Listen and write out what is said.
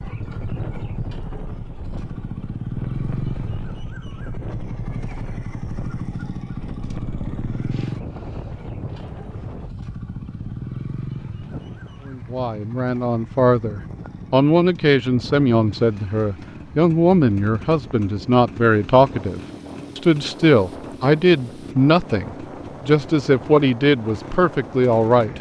And ran on farther. On one occasion, Semyon said to her, "Young woman, your husband is not very talkative." Stood still. I did nothing, just as if what he did was perfectly all right.